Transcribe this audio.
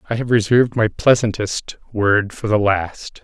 I have reserved my pleasantest word for the last.